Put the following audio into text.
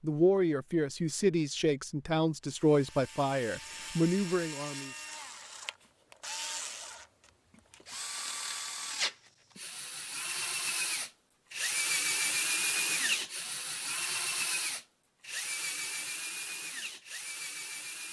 The warrior fierce, whose cities shakes and towns destroys by fire, maneuvering armies.